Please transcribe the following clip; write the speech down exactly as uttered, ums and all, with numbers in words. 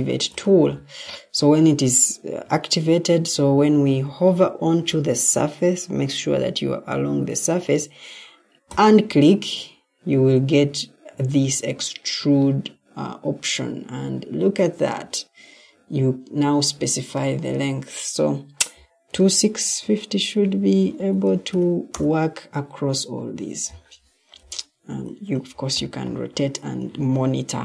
activate tool. So when it is activated, so when we hover onto the surface, make sure that you are along the surface and click, you will get this extrude uh, option, and look at that. You now specify the length. So two six fifty should be able to work across all these. And you, of course, you can rotate and monitor